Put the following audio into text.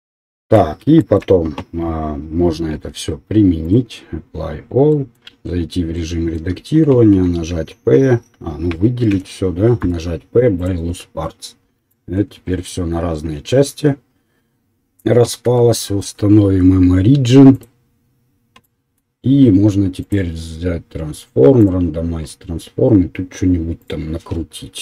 Так, и потом можно это все применить. Apply all. Зайти в режим редактирования, нажать P. Выделить все, да. Нажать P by loose parts. Это теперь все на разные части распалось. Установим им origin. И можно теперь взять transform, randomize transform и тут что-нибудь там накрутить.